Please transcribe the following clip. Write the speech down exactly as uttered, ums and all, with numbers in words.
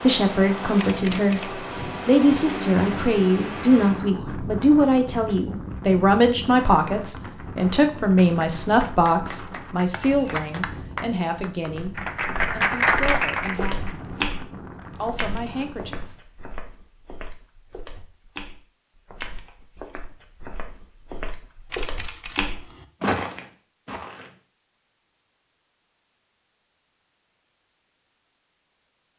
The shepherd comforted her. "Lady sister, I pray you, do not weep, but do what I tell you." They rummaged my pockets and took from me my snuff box, my seal ring, and half a guinea, and some silver and diamonds. Also my handkerchief.